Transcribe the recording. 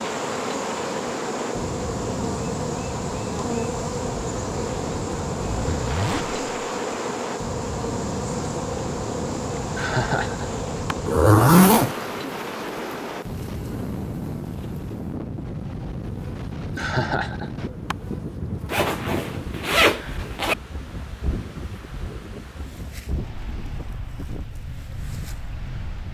(no speech)